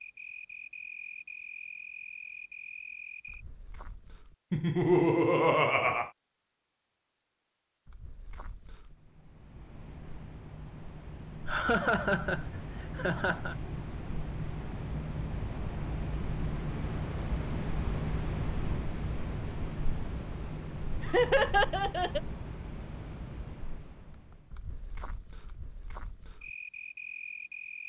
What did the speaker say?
(no speech)